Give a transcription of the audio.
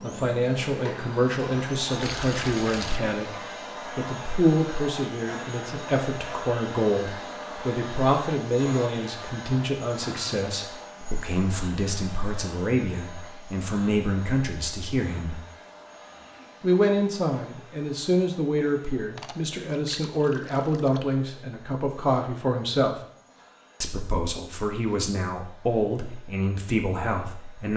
The financial and commercial interests of the country were in panic, but the pool persevered in its effort to corner gold, with a profit of many millions contingent on success. Who came from distant parts of Arabia and from neighboring countries to hear him. We went inside, and as soon as the waiter appeared, Mr. Edison ordered apple dumplings and a cup of coffee for himself. His proposal, for he was now old and in feeble health, and